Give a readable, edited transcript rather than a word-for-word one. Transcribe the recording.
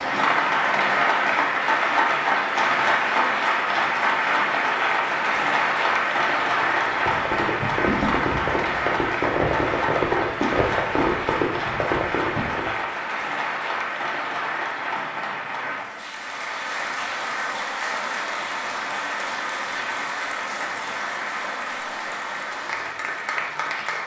(no speech)